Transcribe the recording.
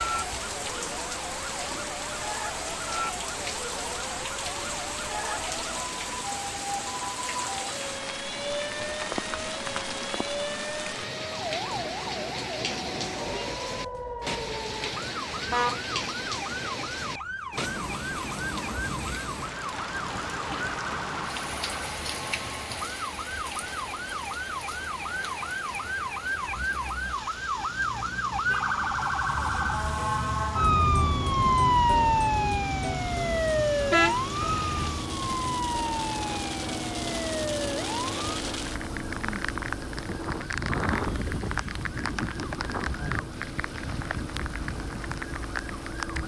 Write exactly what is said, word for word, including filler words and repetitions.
(no speech)